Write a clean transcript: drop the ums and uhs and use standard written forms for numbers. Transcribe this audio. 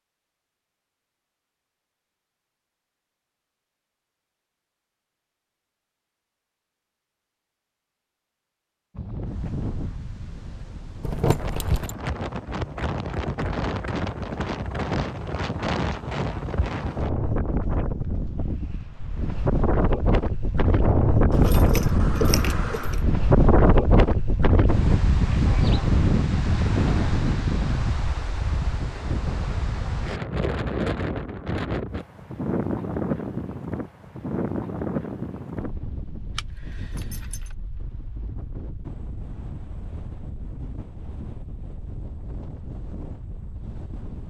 (no speech)